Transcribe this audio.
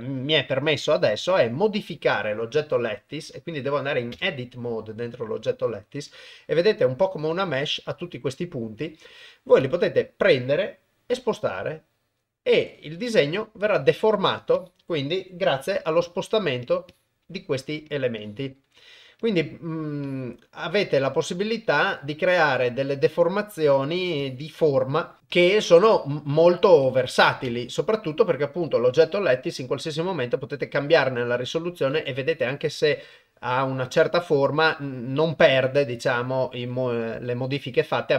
mi è permesso adesso è modificare l'oggetto lattice, e quindi devo andare in edit mode dentro l'oggetto lattice, e vedete un po' come una mesh a tutti questi punti, voi li potete prendere e spostare e il disegno verrà deformato, quindi grazie allo spostamento di questi elementi. Quindi avete la possibilità di creare delle deformazioni di forma che sono molto versatili, soprattutto perché appunto l'oggetto lattice in qualsiasi momento potete cambiarne la risoluzione, e vedete anche se ha una certa forma non perde, diciamo, le modifiche fatte